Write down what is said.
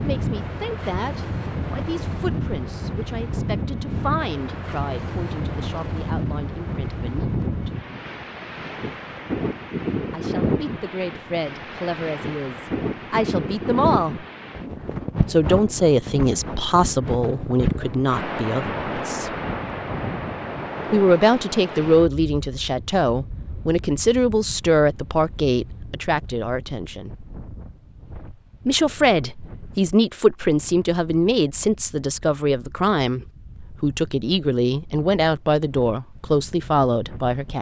"Makes me think that. Why, these footprints which I expected to find," he cried, pointing to the sharply outlined imprint of a neat boot. "I shall beat the great Fred, clever as he is. I shall beat them all." So don't say a thing is possible when it could not be otherwise. We were about to take the road leading to the chateau when a considerable stir at the park gate attracted our attention. "Monsieur Fred, these neat footprints seem to have been made since the discovery of the crime," who took it eagerly and went out by the door, closely followed by her cat.